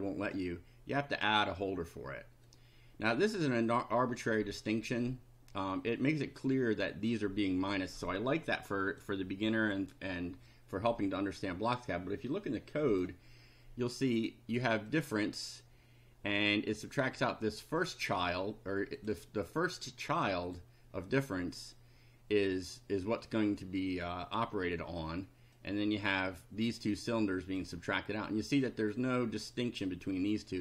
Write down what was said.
won't let you. You have to add a holder for it. Now this is an arbitrary distinction. It makes it clear that these are being minus, so I like that for the beginner and for helping to understand BlockSCAD. But if you look in the code, you'll see you have difference, and it subtracts out this first child, or the first child of difference is what's going to be operated on, and then you have these two cylinders being subtracted out, and you see that there's no distinction between these two.